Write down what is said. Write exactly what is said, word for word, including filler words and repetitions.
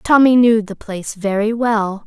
Tommy knew the place very well.